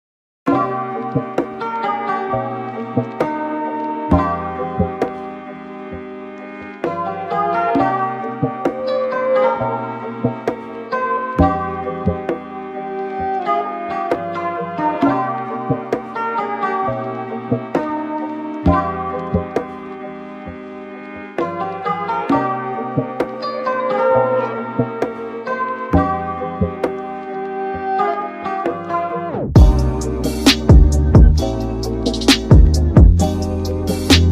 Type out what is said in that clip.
(no speech)